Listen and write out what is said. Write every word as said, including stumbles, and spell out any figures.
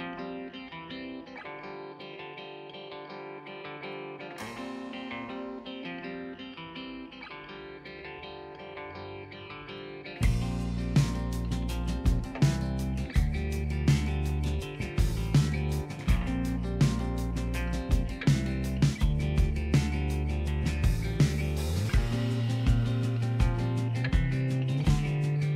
(no speech)